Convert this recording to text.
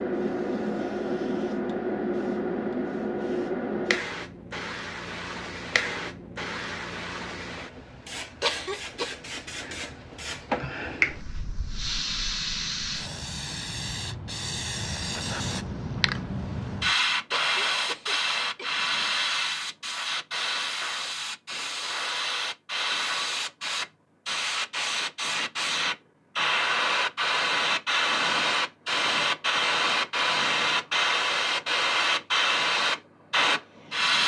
(no speech)